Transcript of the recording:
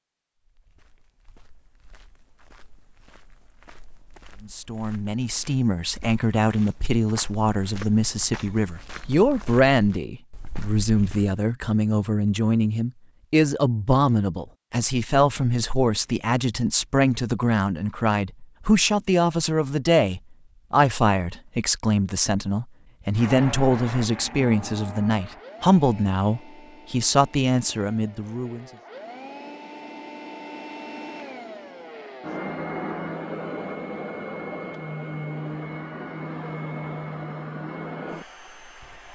One storm, many steamers anchored out in the pitiless waters of the Mississippi River. "Your brandy," resumed the other, coming over and joining him, "is abominable." As he fell from his horse, the adjutant sprang to the ground and cried, "Who shot the officer of the day?" "I fired," exclaimed the sentinel, and he then told of his experiences of the night. Humbled now, he sought the answer amid the ruins of...